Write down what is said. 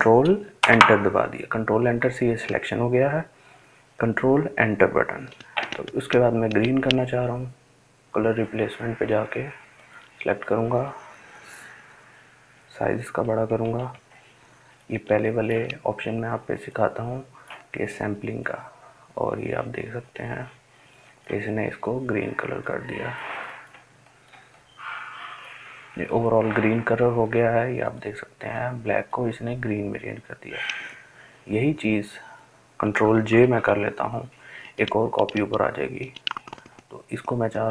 Control enter दबा दिया, control enter से ये सिलेक्शन हो गया है, कंट्रोल एंटर बटन। तो उसके बाद मैं ग्रीन करना चाह रहा हूँ, कलर रिप्लेसमेंट पे जाके सेलेक्ट करूँगा, साइज इसका बड़ा करूँगा। ये पहले वाले ऑप्शन में आप पे सिखाता हूँ कि सैम्पलिंग का, और ये आप देख सकते हैं कि इसने इसको ग्रीन कलर कर दिया। ये ओवरऑल ग्रीन कलर हो गया है, ये आप देख सकते हैं, ब्लैक को इसने ग्रीन में चेंज कर दिया। यही चीज़ कंट्रोल J मैं कर लेता हूँ, एक और कॉपी ऊपर आ जाएगी। तो इसको मैं चाह